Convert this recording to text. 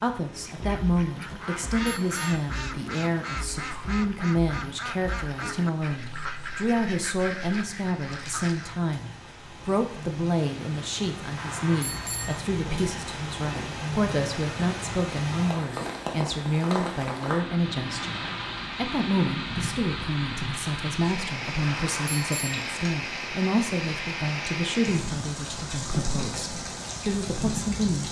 Athos, at that moment, extended his hand with the air of supreme command which characterized him alone, drew out his sword and the scabbard at the same time, broke the blade in the sheath on his knee, and threw the pieces to his right. Porthos, who had not spoken one word, answered merely by a word and a gesture. At that moment, the steward commented himself as master upon the proceedings of the next day, and also with regard to the shooting party which the duke proposed. Through the proximity